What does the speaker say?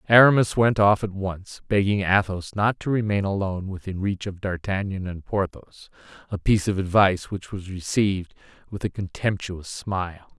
Aramis went off at once, begging Athos not to remain alone within reach of D'Artagnan and Porthos, a piece of advice which was received with a contemptuous smile.